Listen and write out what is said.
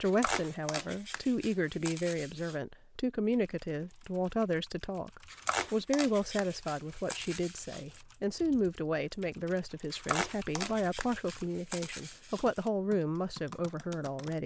Mr. Weston, however, too eager to be very observant, too communicative to want others to talk, was very well satisfied with what she did say, and soon moved away to make the rest of his friends happy by a partial communication of what the whole room must have overheard already.